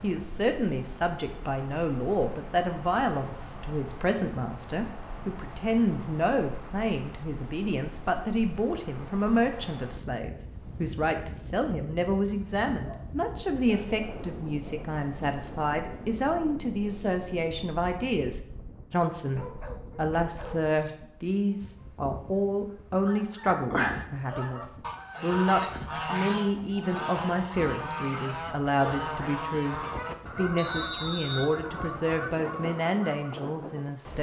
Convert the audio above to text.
He is certainly subject by no law but that of violence to his present master, who pretends no claim to his obedience but that he bought him from a merchant of slaves, whose right to sell him never was examined. Much of the effect of music, I am satisfied, is owing to the association of ideas. Johnson. Alas, sir, these are all only struggles for happiness. Will not many even of my fairest readers allow this to be true? It's been necessary, in order to preserve both men and angels in a state